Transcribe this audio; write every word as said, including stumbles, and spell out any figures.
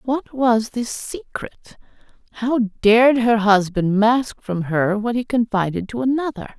What was this secret? How dared her husband mask from her what he confided to another?